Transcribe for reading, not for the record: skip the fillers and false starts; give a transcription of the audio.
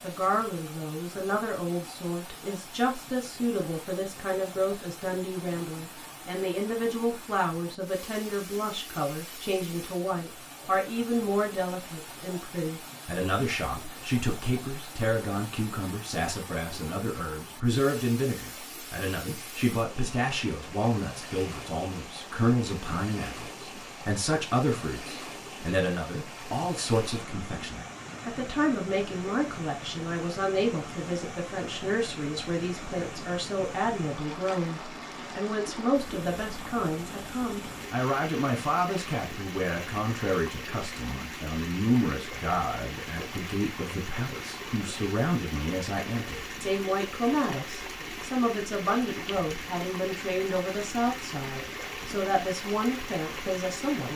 The garland rose, another old sort, is just as suitable for this kind of growth as Dundee Rambler, and the individual flowers of a tender blush color, changing to white, are even more delicate and pretty. At another shop, she took capers, tarragon, cucumber, sassafras, and other herbs preserved in vinegar. At another, she bought pistachios, walnuts, gilberts, almonds, kernels of pineapples, and such other fruits. And at another, all sorts of confectionery. At the time of making my collection, I was unable to visit the French nurseries where these plants are so admirably grown, and whence most of the best kinds have come. I arrived at my father's capital where, contrary to custom, I found a numerous guard at the gate of the palace, who surrounded me as I entered. Same white clematis, some of its abundant growth having been trained over the south side, so that this one plant plays a somewhat